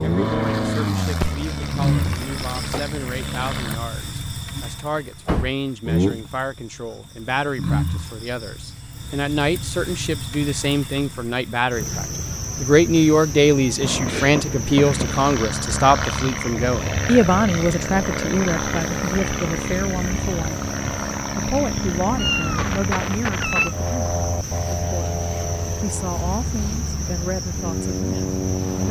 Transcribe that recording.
Certain ships leave the color and move off 7,000 or 8,000 yards as targets for range measuring, fire control, and battery practice for the others. And at night, certain ships do the same thing for night battery practice. The great New York dailies issued frantic appeals to Congress to stop the fleet from going. Giovanni was attracted to Europe by the gift of a fair woman for life. The poet who lauded him no doubt mirrored public opinion. He saw all things, then read the thoughts of men.